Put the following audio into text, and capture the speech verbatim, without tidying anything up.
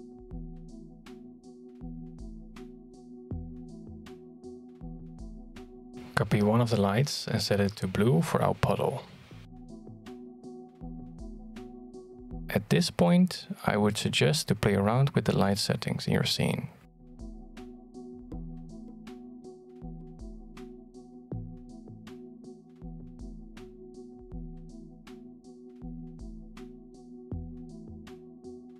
Copy one of the lights and set it to blue for our puddle. At this point, I would suggest to play around with the light settings in your scene.